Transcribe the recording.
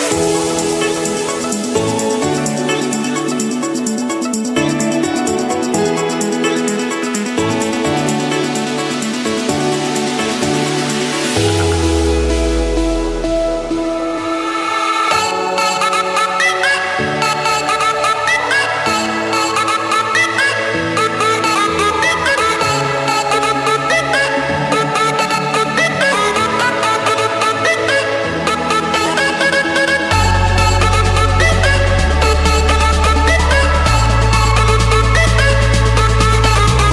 (no speech)